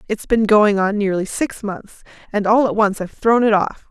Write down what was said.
It's been going on nearly 6 months, and all at once I've thrown it off.